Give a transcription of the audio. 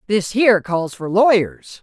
This here calls for lawyers.